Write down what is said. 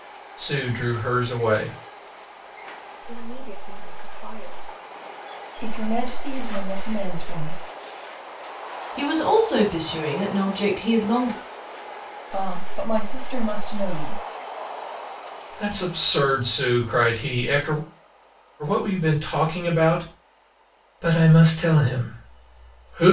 Sue drew hers away. Immediately make a fire. If your majesty has no more commands for me. He was also pursuing an object he had long... but my sister must know you. That's absurd, Sue, cried he, after what we've been talking about. But I must tell him.